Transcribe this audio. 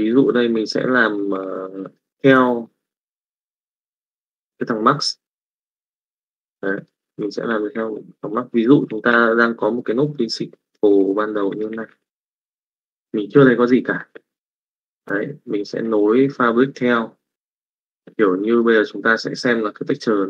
Ví dụ đây mình sẽ làm theo cái thằng max. Đấy, mình sẽ làm theo thằng max. Ví dụ chúng ta đang có một cái nốt principal ban đầu như thế này, mình chưa thấy có gì cả. Đấy, mình sẽ nối fabric theo, kiểu như bây giờ chúng ta sẽ xem là cái texture